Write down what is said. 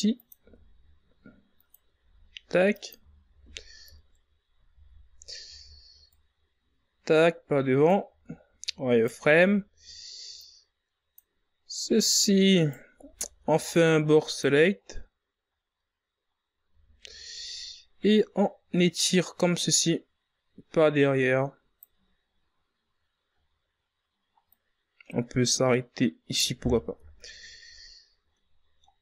ici. Tac. Tac, par devant. Wireframe. Ceci, on fait un bord select. Et on étire comme ceci par derrière. On peut s'arrêter ici, pourquoi pas.